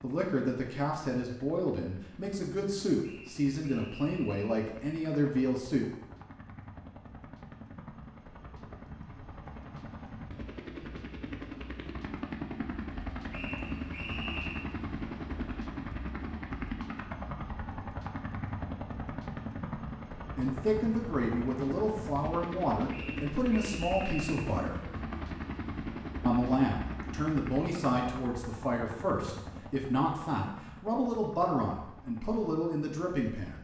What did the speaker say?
The liquor that the calf's head is boiled in makes a good soup, seasoned in a plain way like any other veal soup. And thicken the gravy with a little flour and water and put in a small piece of butter. On the lamb, turn the bony side towards the fire first. If not fat, rub a little butter on it and put a little in the dripping pan.